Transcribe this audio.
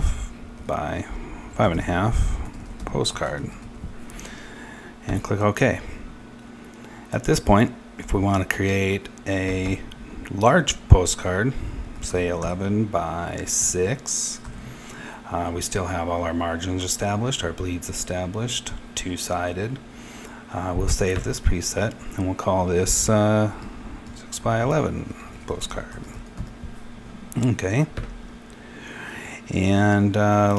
by 5.5 postcard and click OK. At this point, if we want to create a large postcard, say 11 by 6, we still have all our margins established, our bleeds established, two-sided. We'll save this preset and we'll call this 6 by 11 postcard. Okay. And